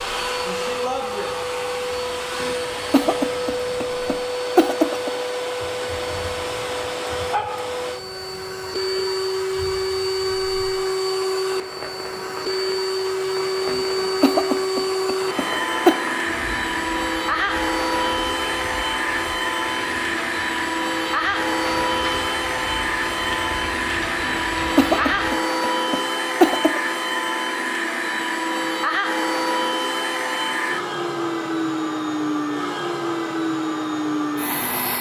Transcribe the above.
And she loves it.